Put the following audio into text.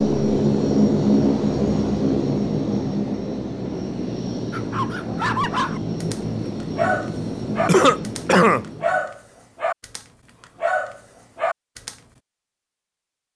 (no speech)